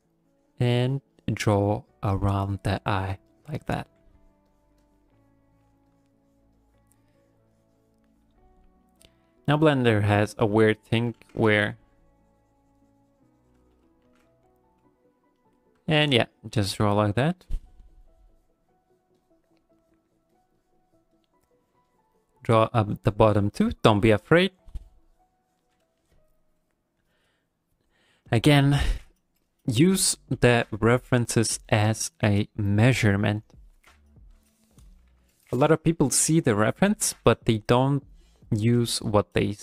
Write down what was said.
and draw around that eye like that. Now Blender has a weird thing where, and yeah, just draw like that. Draw up the bottom too, don't be afraid. Again, use the references as a measurement. A lot of people see the reference, but they don't use what they